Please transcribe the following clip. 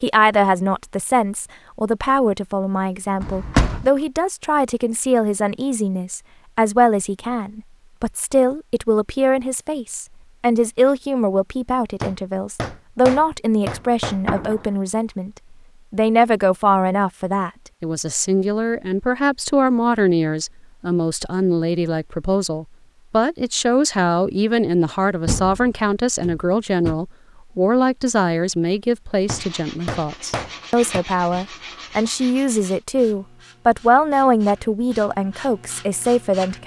He either has not the sense or the power to follow my example, though he does try to conceal his uneasiness as well as he can, but still it will appear in his face, and his ill humor will peep out at intervals, though not in the expression of open resentment. They never go far enough for that. It was a singular, and perhaps to our modern ears, a most unladylike proposal, but it shows how, even in the heart of a sovereign countess and a girl general, warlike desires may give place to gentler thoughts. She knows her power, and she uses it too, but well knowing that to wheedle and coax is safer than to